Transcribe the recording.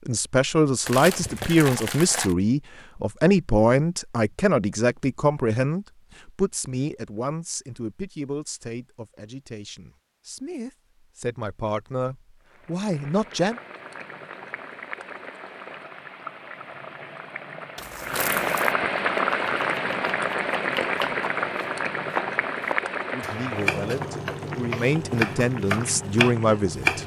In special, the slightest appearance of mystery of any point I cannot exactly comprehend puts me at once into a pitiable state of agitation. "Smith," said my partner. "Why, not jam?" Good negro valet, who remained in attendance during my visit.